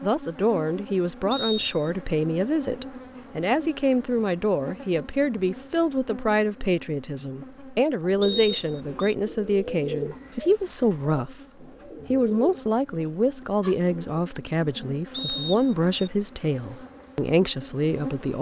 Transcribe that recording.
Thus adorned, he was brought on shore to pay me a visit, and as he came through my door, he appeared to be filled with the pride of patriotism and a realization of the greatness of the occasion. But he was so rough. He would most likely whisk all the eggs off the cabbage leaf with one brush of his tail. Anxiously up at the